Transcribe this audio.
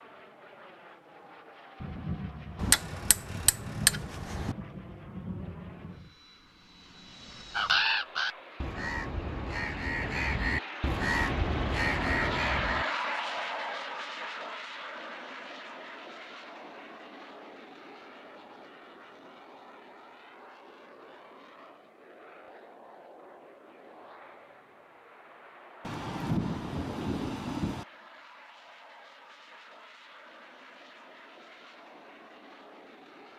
(no speech)